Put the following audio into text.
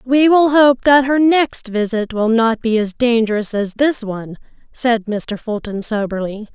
"We will hope that her next visit will not be as dangerous as this one," said Mr. Fulton soberly.